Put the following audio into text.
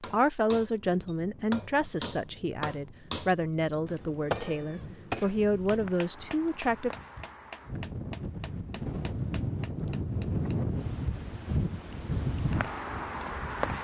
Our fellows are gentlemen, and dress as such," he added, rather nettled at the word tailor, for he owed one of those too attractive